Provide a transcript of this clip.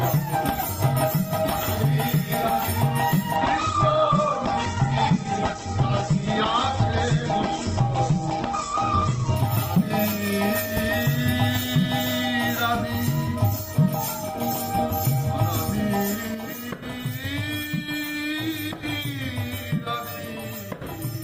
(no speech)